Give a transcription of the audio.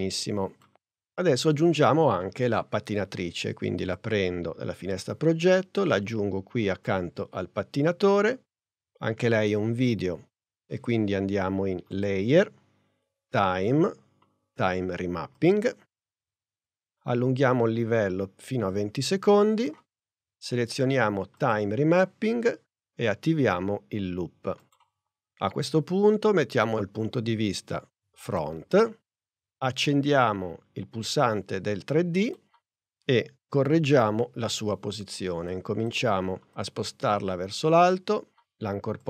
Benissimo. Adesso aggiungiamo anche la pattinatrice, quindi la prendo dalla finestra progetto, la aggiungo qui accanto al pattinatore, anche lei è un video e quindi andiamo in Layer, Time Remapping, allunghiamo il livello fino a 20 secondi, selezioniamo Time Remapping e attiviamo il loop. A questo punto mettiamo il punto di vista front, accendiamo il pulsante del 3D e correggiamo la sua posizione. Incominciamo a spostarla verso l'alto, l'anchor